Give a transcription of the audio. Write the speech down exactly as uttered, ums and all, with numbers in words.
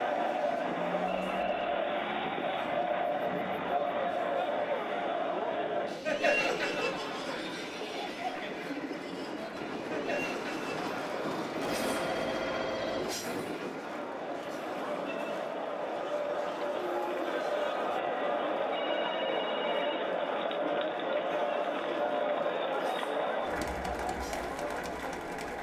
(no speech)